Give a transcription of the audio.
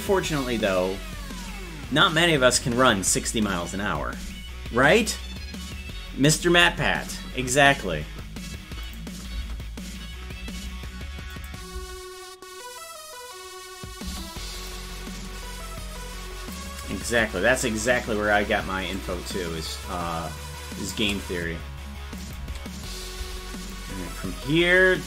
Fortunately, though, not many of us can run 60 miles an hour. Right? Mr. MatPat. Exactly. Exactly. That's exactly where I got my info too, is game theory. And from here